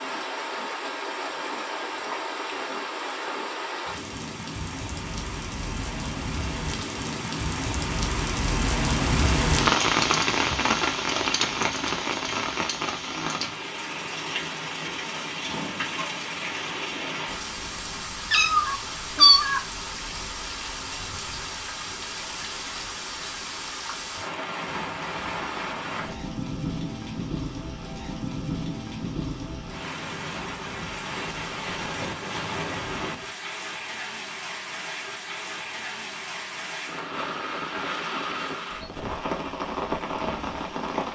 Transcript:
(no speech)